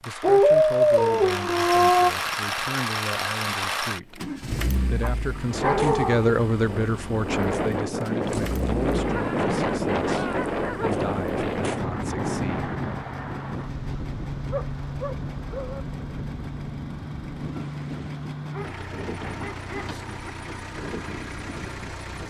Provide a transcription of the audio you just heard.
Discretion told the to return to their island retreat. That after consulting together over their bitter fortunes, they decided to make a bold stroke for success and die if it did not succeed.